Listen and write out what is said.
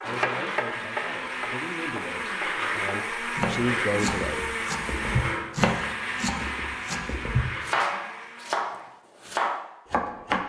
She goes away.